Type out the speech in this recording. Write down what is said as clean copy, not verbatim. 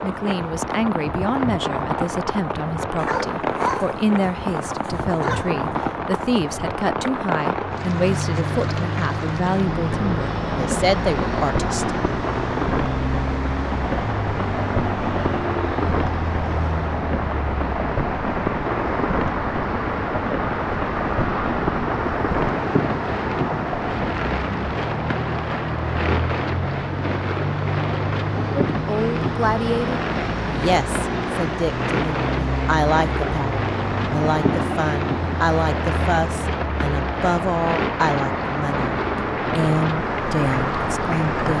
McLean was angry beyond measure at this attempt on his property, for in their haste to fell the tree, the thieves had cut too high and wasted 1.5 feet of valuable timber. They said they were artists. Gladiator? Yes, said Dick deliberately. I like the power. I like the fun. I like the fuss. And above all, I like the money. And damn, exclaimed Dick.